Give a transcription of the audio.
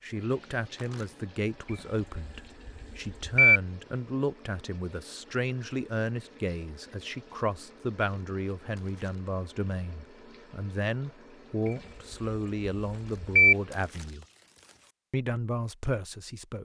She looked at him as the gate was opened. She turned and looked at him with a strangely earnest gaze as she crossed the boundary of Henry Dunbar's domain, and then walked slowly along the broad avenue. Henry Dunbar's purse as he spoke.